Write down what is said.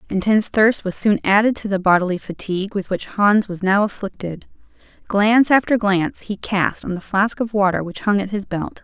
Intense thirst was soon added to the bodily fatigue with which Hans was now afflicted. Glance after glance he cast on the flask of water which hung at his belt.